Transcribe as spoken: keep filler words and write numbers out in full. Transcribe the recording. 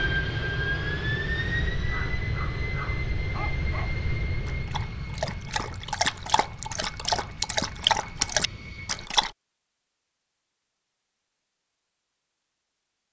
(no speech)